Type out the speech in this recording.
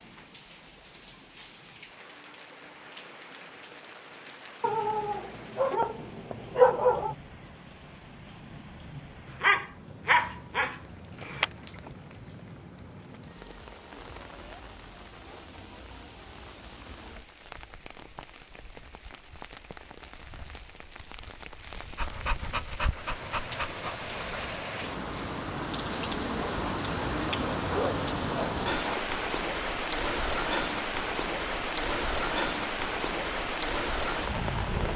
(no speech)